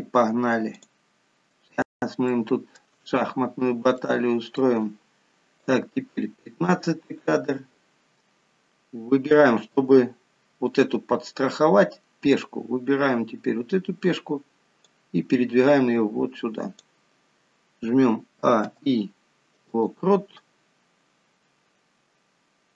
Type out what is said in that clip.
Погнали. Сейчас мы им тут шахматную баталию устроим. Так, теперь 15-й кадр. Выбираем, чтобы вот эту подстраховать пешку. Выбираем теперь вот эту пешку и передвигаем ее вот сюда. Жмем А и локрот.